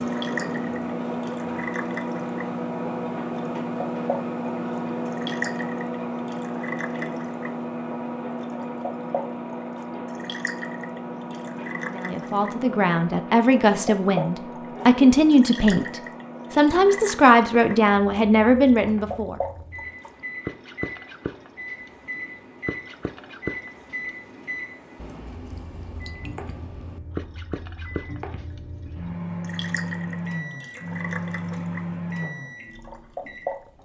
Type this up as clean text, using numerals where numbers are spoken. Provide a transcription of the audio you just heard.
Fall to the ground at every gust of wind. I continued to paint. Sometimes the scribes wrote down what had never been written before.